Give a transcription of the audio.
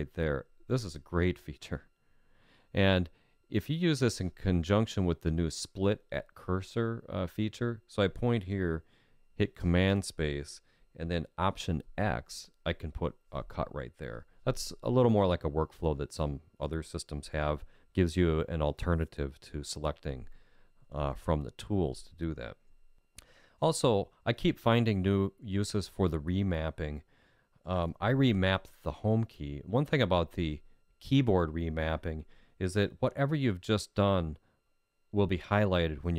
there. This is a great feature. And if you use this in conjunction with the new split at cursor feature, so I point here, hit Command space, and then Option X, I can put a cut right there. That's a little more like a workflow that some other systems have. Gives you an alternative to selecting from the tools to do that. Also, I keep finding new uses for the remapping. I remapped the home key. One thing about the keyboard remapping is that whatever you've just done will be highlighted when